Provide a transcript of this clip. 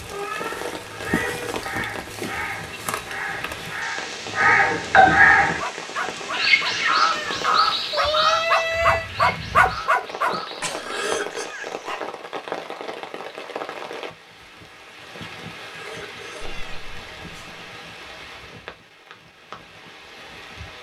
(no speech)